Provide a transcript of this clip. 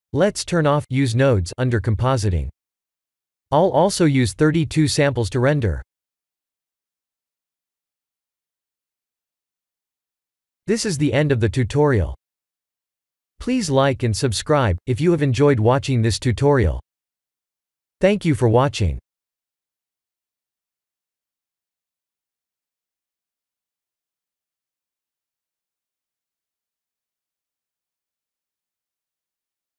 Let's turn off Use Nodes under compositing. I'll also use 32 samples to render. This is the end of the tutorial. Please like and subscribe if you have enjoyed watching this tutorial. Thank you for watching.